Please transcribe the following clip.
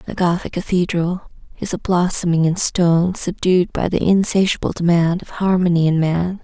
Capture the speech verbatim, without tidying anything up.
The Gothic cathedral is a blossoming in stone subdued by the insatiable demand of harmony in man.